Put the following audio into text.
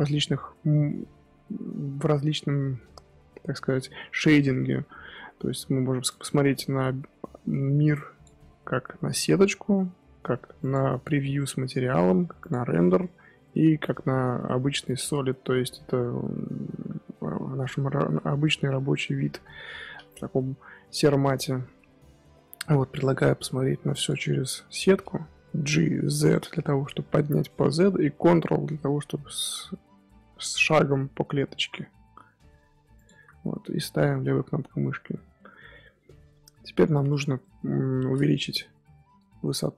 различном, так сказать, шейдинге. То есть мы можем посмотреть на мир как на сеточку, как на превью с материалом, как на рендер и как на обычный solid. То есть это наш обычный рабочий вид в таком сермате. Вот, предлагаю посмотреть на все через сетку. G, Z для того, чтобы поднять по Z, и Ctrl для того, чтобы с шагом по клеточке. Вот, и ставим левую кнопку мышки. Теперь нам нужно увеличить высоту